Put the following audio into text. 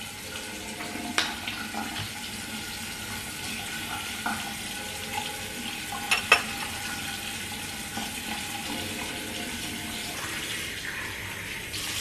(no speech)